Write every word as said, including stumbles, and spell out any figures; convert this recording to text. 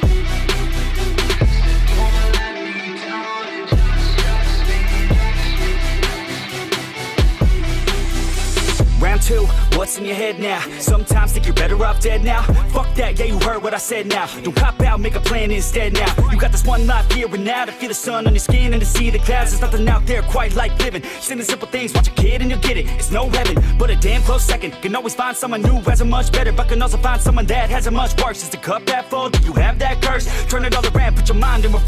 Round two, what's in your head now? Sometimes think you're better off dead now. Fuck that, yeah, you heard what I said now. Don't cop out, make a plan instead now. You got this one life here and now, to feel the sun on your skin and to see the clouds. There's nothing out there quite like living. Just in the simple things, watch a kid and you'll get it. It's no heaven, but a damn close second. Can always find someone new who has it much better, but can also find someone that has it much worse. Is the cup half full? Do you have that curse? Turn it all around, put your mind in reverse.